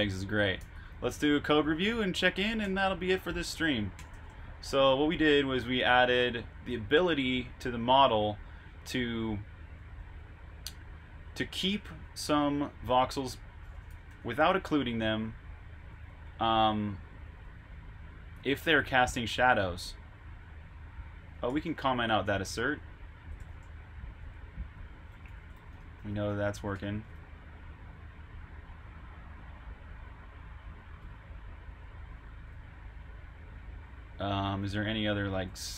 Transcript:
is great. Let's do a code review and check in, and that'll be it for this stream. So what we did was we added the ability to the model to keep some voxels without occluding them if they're casting shadows. Oh, we can comment out that assert. We know that's working. Is there any other like